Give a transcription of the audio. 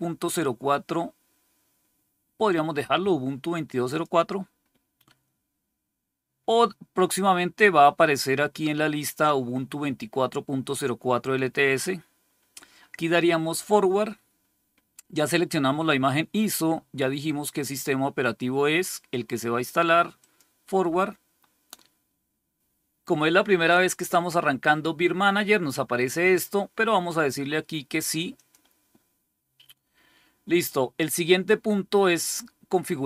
22.04, podríamos dejarlo Ubuntu 22.04. O próximamente va a aparecer aquí en la lista Ubuntu 24.04 LTS. Aquí daríamos forward. Ya seleccionamos la imagen ISO. Ya dijimos qué sistema operativo es el que se va a instalar. Forward. Como es la primera vez que estamos arrancando Beer Manager, nos aparece esto, pero vamos a decirle aquí que sí. Listo. El siguiente punto es configurar